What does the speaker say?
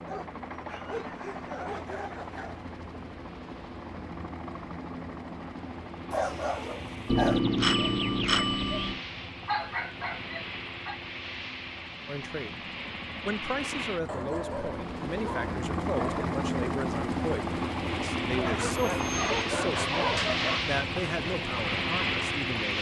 Or in trade. When prices are at the lowest point, many factories are closed and much labor is unemployed. They were so small that they had no power to harvest, even though